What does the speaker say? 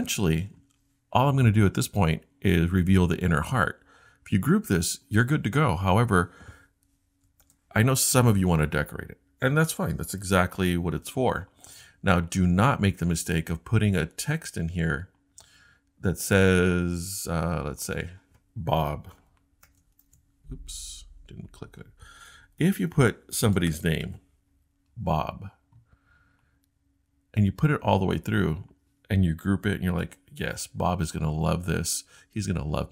Essentially, all I'm going to do at this point is reveal the inner heart. If you group this, you're good to go. However, I know some of you want to decorate it, and that's fine. That's exactly what it's for. Now, do not make the mistake of putting a text in here that says, let's say, Bob. Oops, didn't click it. If you put somebody's name, Bob, and you put it all the way through, and you group it, and you're like, yes, Bob is going to love this. He's going to love